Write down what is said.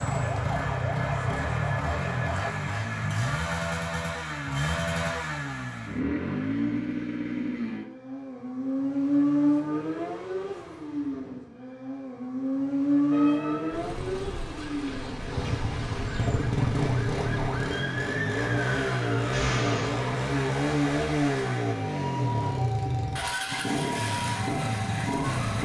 (no speech)